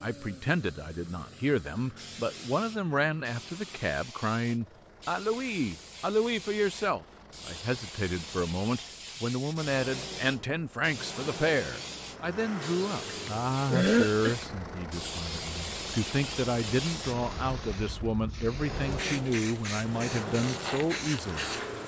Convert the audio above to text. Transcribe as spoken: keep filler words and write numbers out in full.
I pretended I did not hear them, but one of them ran after the cab, crying, "A louis! A louis for yourself!" I hesitated for a moment, when the woman added, "And ten francs for the fare." I then drew up. "Ah, sir," said he despondently, "to think that I didn't draw out of this woman everything she knew when I might have done it so easily."